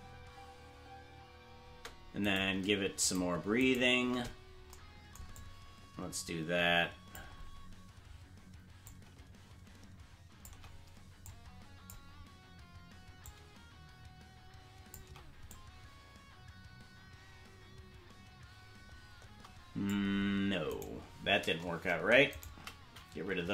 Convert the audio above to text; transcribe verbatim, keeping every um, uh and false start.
And then give it some more breathing. Let's do that. Mm, no, that didn't work out right. Get rid of those.